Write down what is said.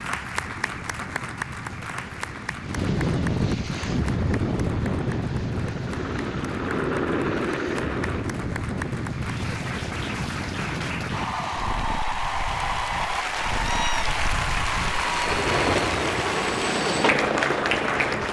(no speech)